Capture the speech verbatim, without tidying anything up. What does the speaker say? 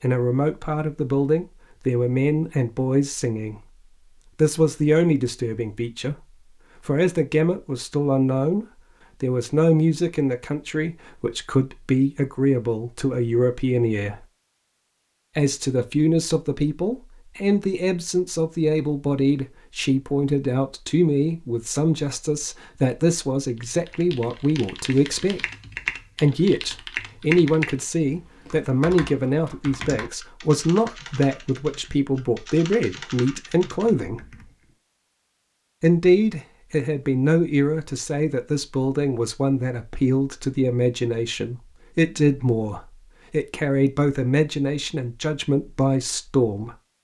In a remote part of the building, there were men and boys singing. This was the only disturbing feature, for as the gamut was still unknown, there was no music in the country which could be agreeable to a European ear. As to the fewness of the people, and the absence of the able-bodied, she pointed out to me with some justice that this was exactly what we ought to expect. And yet, anyone could see that the money given out at these banks was not that with which people bought their bread, meat and clothing. Indeed, it had been no error to say that this building was one that appealed to the imagination. It did more. It carried both imagination and judgment by storm.